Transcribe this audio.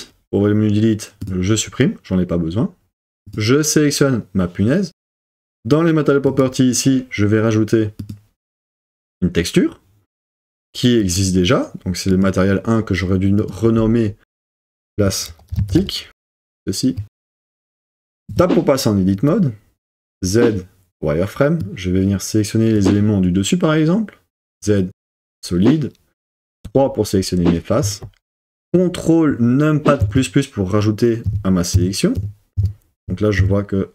Pour volume delete, je supprime, j'en ai pas besoin. Je sélectionne ma punaise. Dans les Material Properties ici, je vais rajouter une texture qui existe déjà. Donc c'est le matériel 1 que j'aurais dû renommer plastique. Ceci. Tab pour passer en Edit Mode. Z Wireframe. Je vais venir sélectionner les éléments du dessus par exemple. Z Solide. 3 pour sélectionner mes faces. CTRL Numpad++ pour rajouter à ma sélection. Donc là je vois que